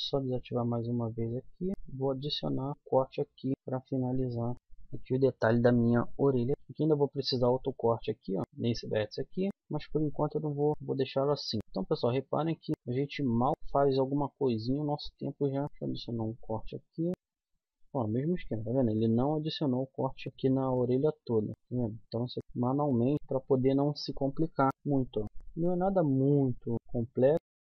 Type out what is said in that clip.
Só desativar mais uma vez aqui. Vou adicionar corte aqui para finalizar aqui o detalhe da minha orelha. Aqui ainda vou precisar outro corte aqui, ó, nesse vértice aqui, mas por enquanto eu não vou deixá-lo assim. Então, pessoal, reparem que a gente mal faz alguma coisinha, o nosso tempo já adicionou um corte aqui. Ó, mesmo esquema, tá vendo? Ele não adicionou o corte aqui na orelha toda, tá vendo? Então, isso aqui manualmente para poder não se complicar muito, ó. Não é nada muito complexo.